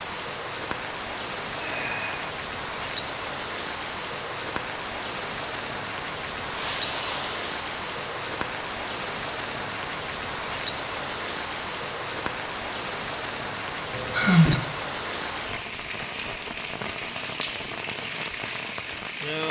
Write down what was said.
(no speech)